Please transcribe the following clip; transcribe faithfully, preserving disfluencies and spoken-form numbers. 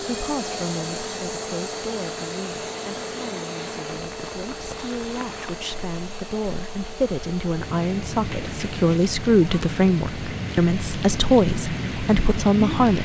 He paused for a moment before the closed door of the room, and smilingly surveyed the great steel latch which spanned the door and fitted into an iron socket securely screwed to the framework. Instruments as toys, and puts on the harness